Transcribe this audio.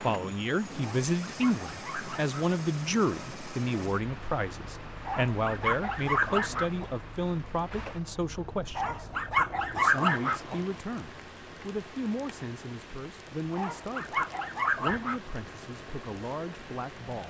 The following year, he visited England as one of the jury in the awarding of prizes, and while there made a close study of philanthropic and social questions. For some weeks he returned, with a few more cents in his purse than when he started. One of the apprentices took a large black ball